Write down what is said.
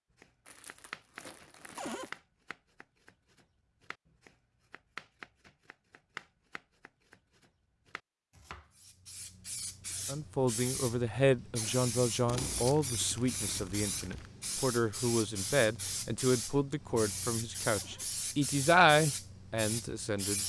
Unfolding over the head of Jean Valjean all the sweetness of the infinite. Porter, who was in bed, and who had pulled the cord from his couch. "It is I," and ascended